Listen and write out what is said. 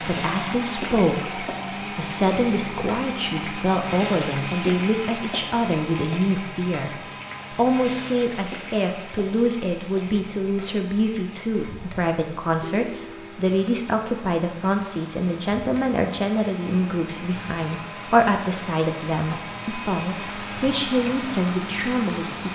But as they spoke, a sudden disquietude fell over them, and they looked at each other with a new fear. Almost seemed as if to lose it would be to lose her beauty too. In private concerts, the ladies occupy the front seats and the gentlemen are generally in groups behind or at the side of them. He paused, which he listened with tremulous